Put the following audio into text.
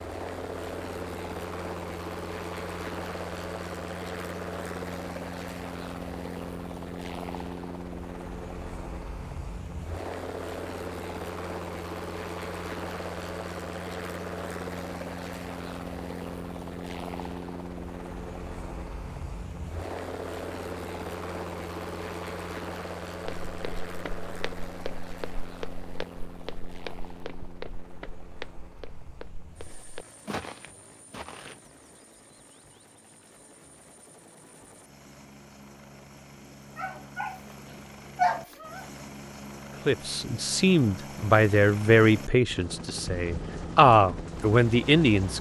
Cliffs seemed by their very patience to say, "Ah, when the Indians